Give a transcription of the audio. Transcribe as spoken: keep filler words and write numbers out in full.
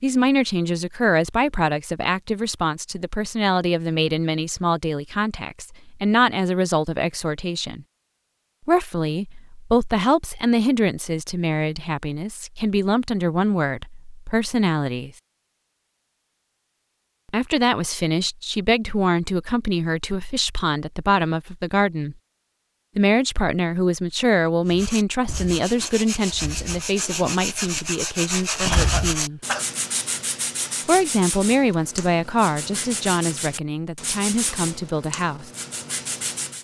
These minor changes occur as byproducts of active response to the personality of the mate in many small daily contexts, and not as a result of exhortation. Roughly, both the helps and the hindrances to married happiness can be lumped under one word: personalities. After that was finished, she begged Huarn to accompany her to a fish pond at the bottom of the garden. The marriage partner who is mature will maintain trust in the other's good intentions in the face of what might seem to be occasions for hurt feelings. For example, Mary wants to buy a car just as John is reckoning that the time has come to build a house.